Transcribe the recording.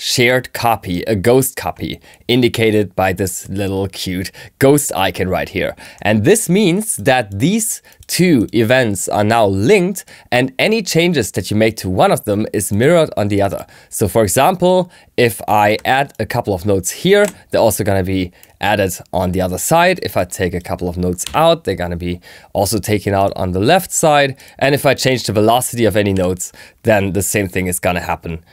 shared copy, a ghost copy, indicated by this little cute ghost icon right here. And this means that these two events are now linked, and any changes that you make to one of them is mirrored on the other. So for example, if I add a couple of nodes here, they're also going to be added on the other side. If I take a couple of nodes out, they're going to be also taken out on the left side. And if I change the velocity of any nodes, then the same thing is going to happen